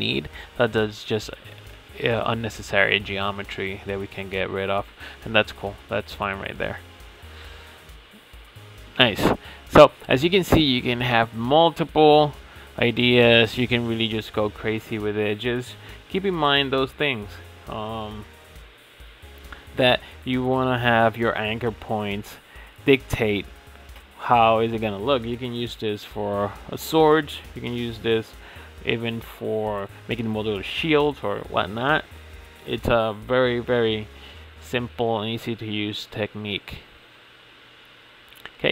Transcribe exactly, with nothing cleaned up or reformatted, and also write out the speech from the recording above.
need. That does just uh, unnecessary geometry that we can get rid of, and that's cool. That's fine right there. Nice. So as you can see, you can have multiple ideas. You can really just go crazy with it. Just keep in mind those things, um, that you want to have your anchor points dictate how is it going to look. You can use this for a sword, you can use this even for making modular shields or whatnot. It's a very very simple and easy to use technique.